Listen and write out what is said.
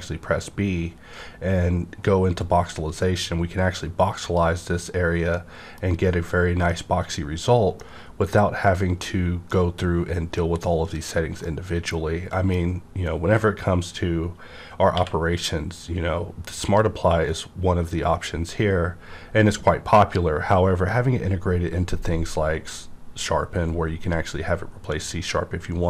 actually press B and go into voxelization. We can actually voxelize this area and get a very nice boxy result without having to go through and deal with all of these settings individually. I mean, you know, whenever it comes to our operations, you know, the Smart Apply is one of the options here, and it's quite popular. However, having it integrated into things like Sharpen, where you can actually have it replace C# if you want,